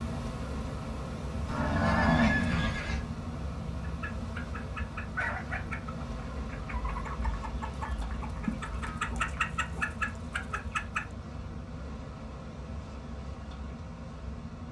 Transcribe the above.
(no speech)